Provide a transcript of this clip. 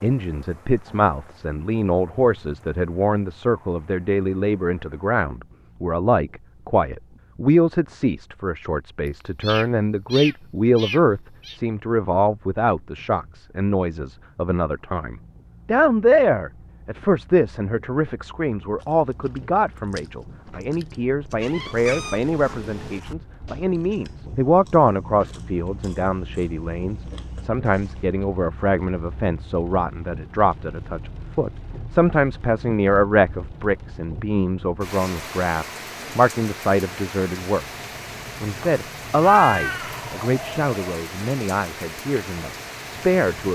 engines at pits' mouths and lean old horses that had worn the circle of their daily labor into the ground were alike quiet. Wheels had ceased for a short space to turn, and the great wheel of earth seemed to revolve without the shocks and noises of another time. "Down there!" At first this and her terrific screams were all that could be got from Rachel, by any tears, by any prayers, by any representations, by any means. They walked on across the fields and down the shady lanes, sometimes getting over a fragment of a fence so rotten that it dropped at a touch of the foot, sometimes passing near a wreck of bricks and beams overgrown with grass, marking the site of deserted work. Instead, "Alive!" a great shout arose, and many eyes had tears in them. "Spare!" to